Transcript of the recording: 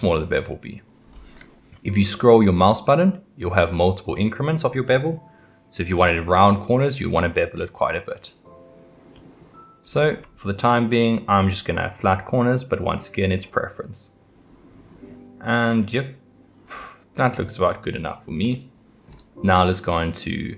smaller the bevel will be. If you scroll your mouse button, you'll have multiple increments of your bevel. So if you wanted round corners, you want to bevel it quite a bit. So for the time being, I'm just going to have flat corners, but once again, it's preference. And yep, that looks about good enough for me. Now let's go on to